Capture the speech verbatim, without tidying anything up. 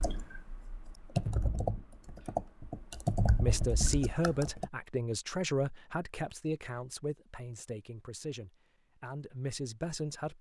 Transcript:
Mister C. Herbert, acting as treasurer, had kept the accounts with painstaking precision, and Missus Besant had